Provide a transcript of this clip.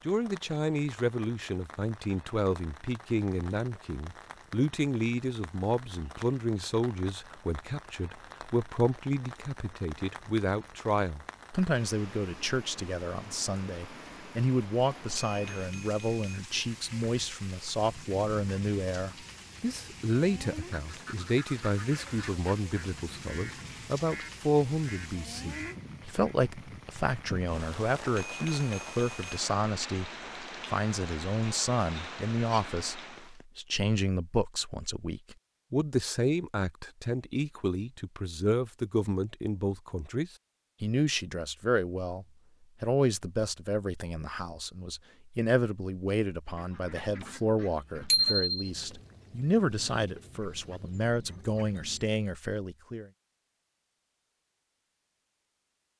During the Chinese Revolution of 1912 in Peking and Nanking, looting leaders of mobs and plundering soldiers, when captured, were promptly decapitated without trial. Sometimes they would go to church together on Sunday, and he would walk beside her and revel in her cheeks moist from the soft water and the new air. This later account is dated by this group of modern biblical scholars about 400 BC. He felt like a factory owner who, after accusing a clerk of dishonesty, finds that his own son in the office is changing the books once a week. Would the same act tend equally to preserve the government in both countries? He knew she dressed very well, had always the best of everything in the house, and was inevitably waited upon by the head floor walker at the very least. You never decide at first, while the merits of going or staying are fairly clear.